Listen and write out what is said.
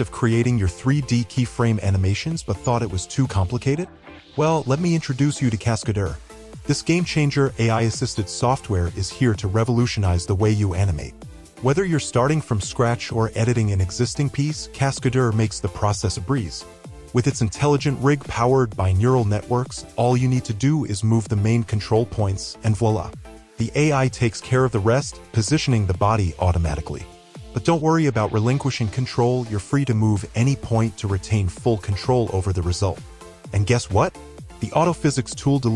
of creating your 3D keyframe animations but thought it was too complicated? Well, let me introduce you to Cascadeur. This game-changer AI-assisted software is here to revolutionize the way you animate. Whether you're starting from scratch or editing an existing piece, Cascadeur makes the process a breeze. With its intelligent rig powered by neural networks, all you need to do is move the main control points, and voila! The AI takes care of the rest, positioning the body automatically. But don't worry about relinquishing control, you're free to move any point to retain full control over the result. And guess what? The AutoPhysics tool delivers